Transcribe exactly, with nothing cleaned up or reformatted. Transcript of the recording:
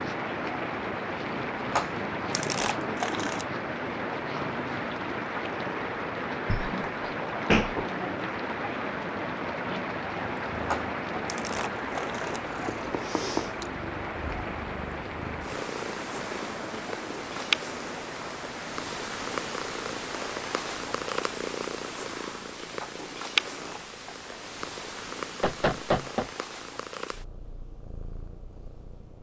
(no speech)